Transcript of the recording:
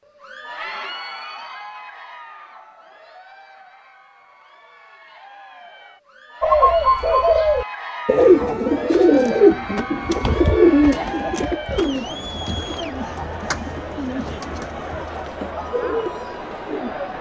(no speech)